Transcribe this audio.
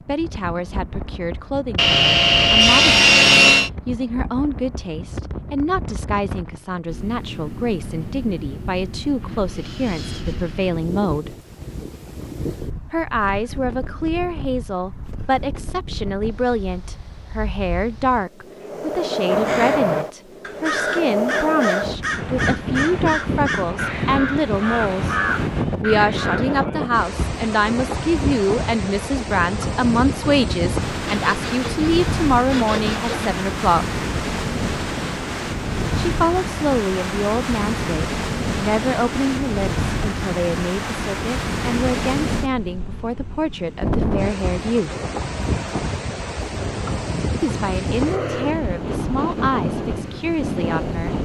Betty Towers had procured clothing for her, a modest, using her own good taste and not disguising Cassandra's natural grace and dignity by a too close adherence to the prevailing mode. Her eyes were of a clear hazel, but exceptionally brilliant, her hair dark, with a shade of red in it, her skin brownish, with a few dark freckles and little moles. "We are shutting up the house, and I must give you and Mrs. Brandt a month's wages and ask you to leave tomorrow morning at 7 o'clock. She followed slowly in the old man's wake, never opening her lips until they had made the circuit and were again standing before the portrait of the fair-haired youth. By an inward terror of the small eyes fixed curiously on her,